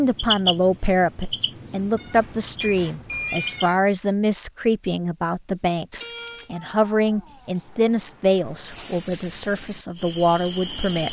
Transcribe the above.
upon the low parapet and looked up the stream as far as the mist creeping about the banks and hovering in thinnest veils over the surface of the water would permit.